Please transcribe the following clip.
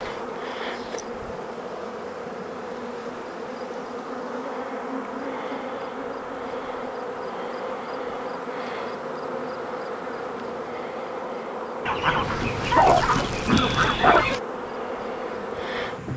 (no speech)